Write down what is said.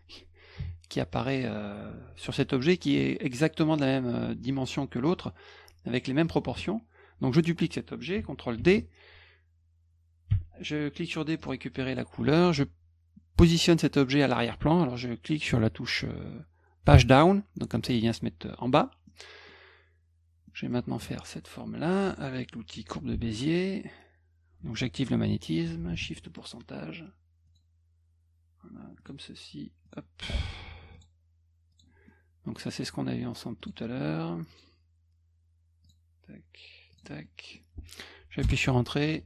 qui apparaît sur cet objet qui est exactement de la même dimension que l'autre, avec les mêmes proportions. Donc je duplique cet objet, CTRL D, je clique sur D pour récupérer la couleur, je positionne cet objet à l'arrière-plan, alors je clique sur la touche Page Down, donc comme ça il vient se mettre en bas. Je vais maintenant faire cette forme-là, avec l'outil courbe de Bézier, donc j'active le magnétisme, Shift pourcentage, voilà, comme ceci, hop. Donc ça c'est ce qu'on a vu ensemble tout à l'heure. Tac, tac. J'appuie sur Entrée.